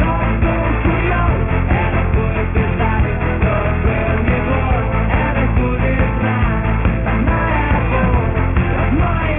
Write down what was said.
(no speech)